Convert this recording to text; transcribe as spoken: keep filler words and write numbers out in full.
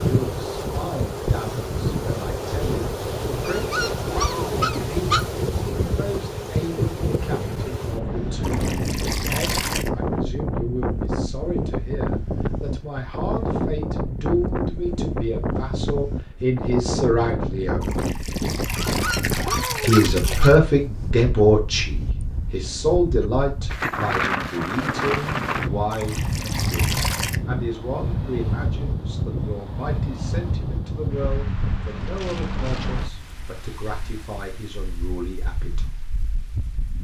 Sorry to hear that my hard fate doomed me to be a vassal in his seraglio. He is a perfect debauchee, his sole delight lies in eating, wine, and drink, and is one who imagines that the Almighty sent him into the world for no other purpose but to gratify his unruly appetite.